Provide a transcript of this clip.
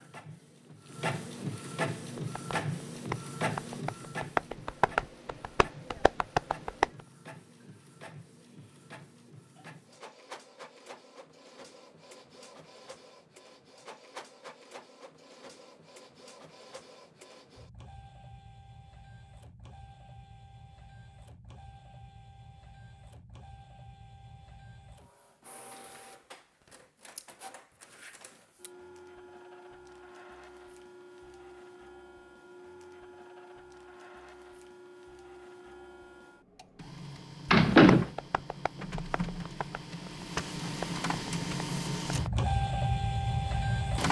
(no speech)